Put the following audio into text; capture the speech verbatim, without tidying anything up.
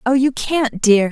Oh, you can't, dear.